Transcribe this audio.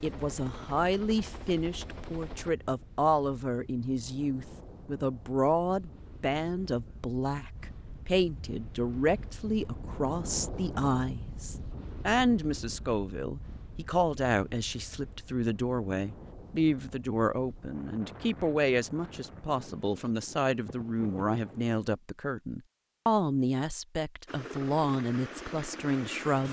It was a highly finished portrait of Oliver in his youth, with a broad band of black painted directly across the eyes. "And, Mrs. Scoville," he called out as she slipped through the doorway, "leave the door open and keep away as much as possible from the side of the room where I have nailed up the curtain." On the aspect of the lawn and its clustering shrubs,